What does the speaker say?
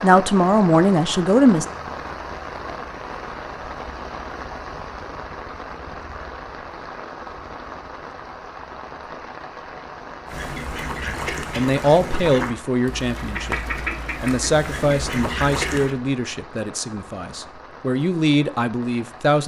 Now tomorrow morning I shall go to Miss... And they all paled before your championship, and the sacrifice and the high-spirited leadership that it signifies. Where you lead, I believe, thousands